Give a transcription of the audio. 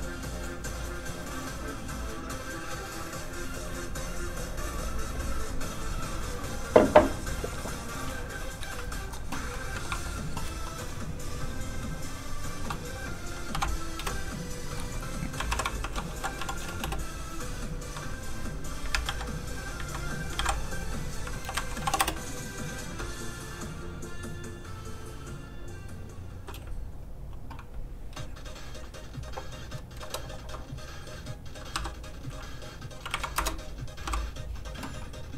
(no speech)